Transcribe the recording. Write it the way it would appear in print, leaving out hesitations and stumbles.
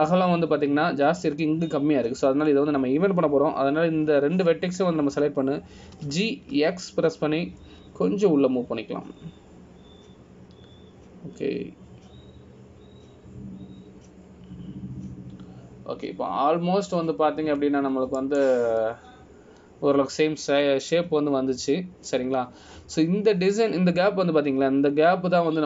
அகலம் வந்து பார்த்தீங்கன்னா ஜாஸ்தி இருக்குது, இங்கு கம்மியாக இருக்குது. ஸோ அதனால் இதை வந்து நம்ம ஈவன் பண்ண போகிறோம். அதனால் இந்த 2 வெர்டெக்ஸும் வந்து நம்ம செலக்ட் பண்ணி GX ப்ரெஸ் பண்ணி கொஞ்சம் உள்ளே மூவ் பண்ணிக்கலாம். ஓகே இப்போ ஆல்மோஸ்ட் வந்து பார்த்தீங்க அப்படின்னா நம்மளுக்கு வந்து ஓரளவுக்கு சேம் ஷேப் வந்து வந்துச்சு. சரிங்களா? ஸோ இந்த டிசைன், இந்த கேப் வந்து பார்த்தீங்களா, இந்த கேப்பு தான் வந்து